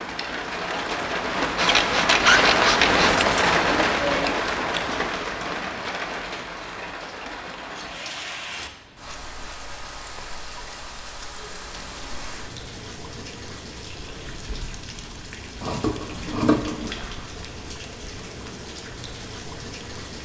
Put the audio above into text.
(no speech)